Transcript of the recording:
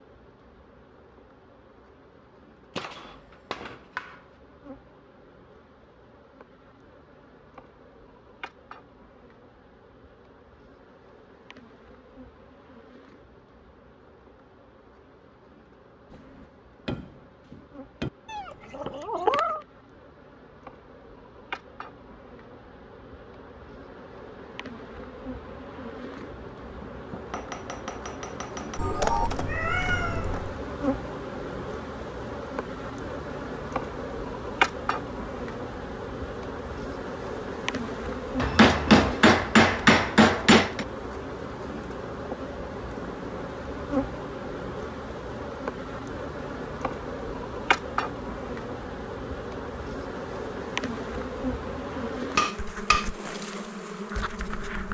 (no speech)